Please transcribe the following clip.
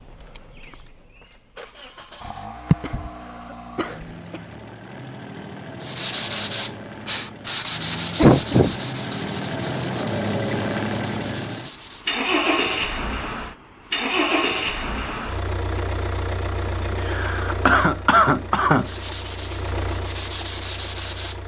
(no speech)